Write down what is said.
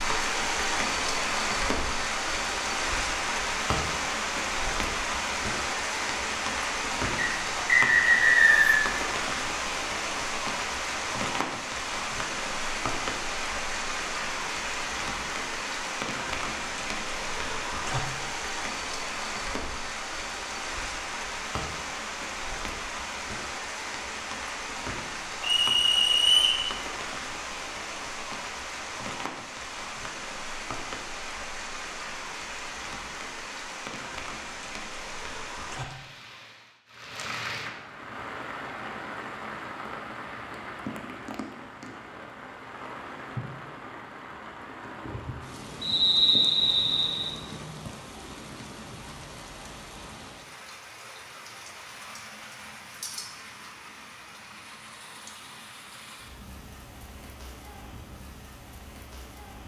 (no speech)